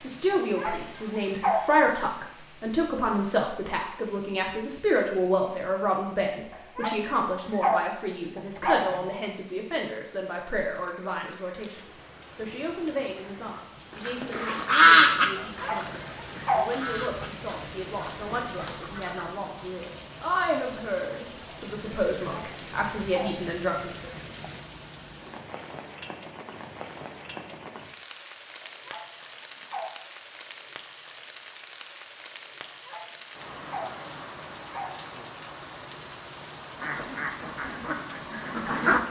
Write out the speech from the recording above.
This jovial priest was named Friar Tuck, and took upon himself the task of looking after the spiritual welfare of Robin's band, which he accomplished more by a free use of his cudgel on the heads of the offenders than by prayer or divine exhortation. So she opened the babe in his arms, and gave him the drink of the abused offender. And when he awoke he saw that he had lost so much blood that he had not long to live. "I have heard," said the supposed monk, after he had eaten and drunk his drink.